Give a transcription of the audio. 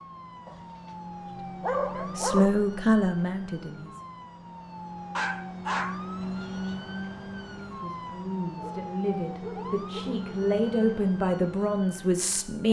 Slow color mounted in his bruised, livid, the cheek laid open by the bronze was smeared.